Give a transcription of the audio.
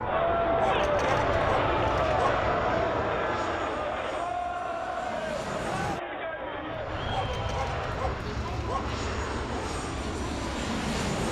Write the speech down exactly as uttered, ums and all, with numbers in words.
(no speech)